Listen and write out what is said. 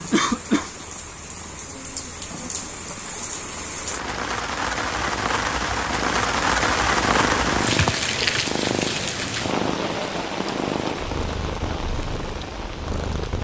(no speech)